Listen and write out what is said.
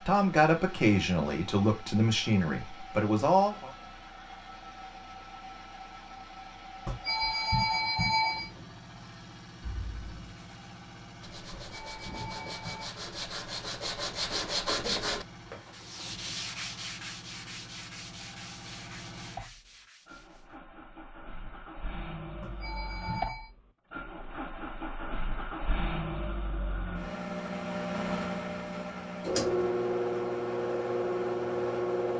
Tom got up occasionally to look to the machinery, but it was all...